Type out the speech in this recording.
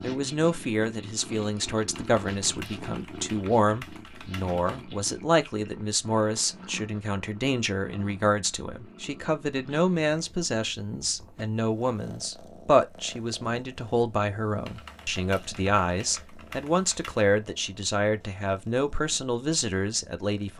There was no fear that his feelings towards the governess would become too warm, nor was it likely that Miss Morris should encounter danger in regards to him. She coveted no man's possessions and no woman's, but she was minded to hold by her own. Blushing up to the eyes, had once declared that she desired to have no personal visitors at Lady